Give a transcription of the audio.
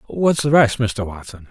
What's the rest, Mr. Watson?